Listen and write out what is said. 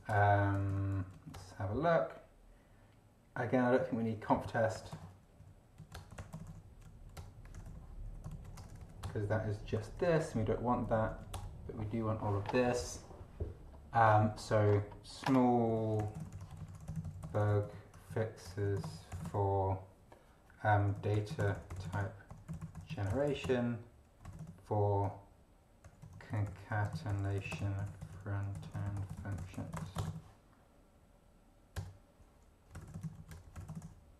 Let's have a look. Again, I don't think we need conf test because that is just this, and we don't want that, but we do want all of this. So small bug fixes for data type generation for concatenation front-end functions.